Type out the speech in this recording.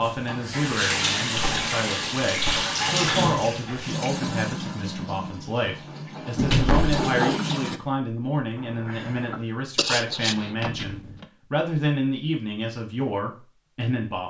Often and exuberating man, Mr. Silas Wegg, so far altered with the altered habits of Mr. Boffin's life, as that the Roman Empire usually declined in the morning and in the eminently aristocratic family mansion, rather than in the evening as of yore, and in Boffin.